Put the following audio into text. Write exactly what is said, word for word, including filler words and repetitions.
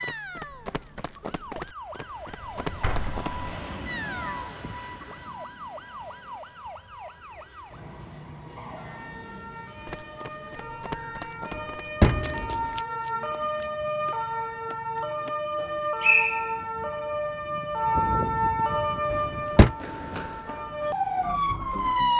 (no speech)